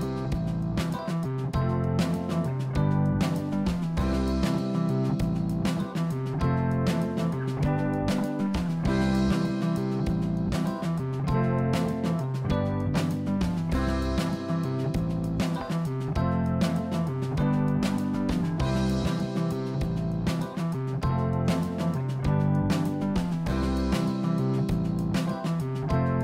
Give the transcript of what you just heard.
(no speech)